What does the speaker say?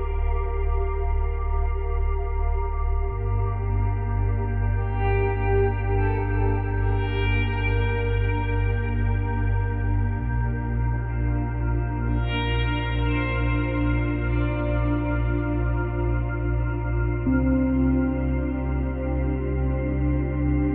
(no speech)